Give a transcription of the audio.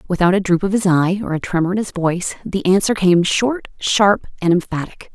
Without a droop of his eye or a tremor in his voice, the answer came short, sharp, and emphatic.